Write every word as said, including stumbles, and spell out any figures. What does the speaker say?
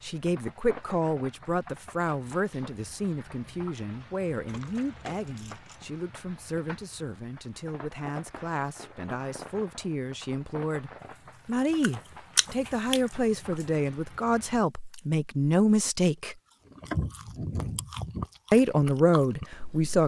She gave the quick call which brought the Frau Wirthin to the scene of confusion, where, in mute agony, she looked from servant to servant until, with hands clasped and eyes full of tears, she implored, "Marie, take the higher place for the day, and with God's help, make no mistake." Late on the road, we saw